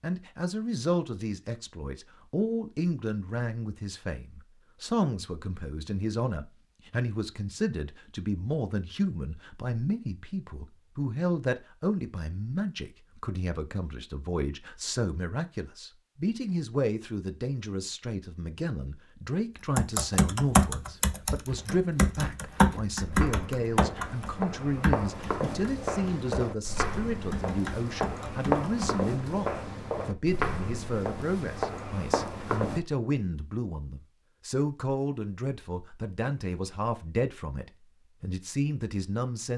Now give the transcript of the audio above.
and as a result of these exploits all England rang with his fame. Songs were composed in his honour, and he was considered to be more than human by many people who held that only by magic could he have accomplished a voyage so miraculous. Beating his way through the dangerous Strait of Magellan, Drake tried to sail northwards, but was driven back by severe gales and contrary winds until it seemed as though the spirit of the new ocean had arisen in wrath, forbidding his further progress. Ice and a bitter wind blew on them, so cold and dreadful that Dante was half dead from it, and it seemed that his numb senses